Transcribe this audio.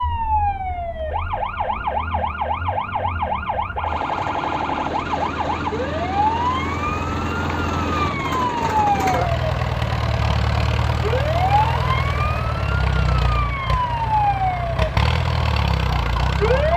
(no speech)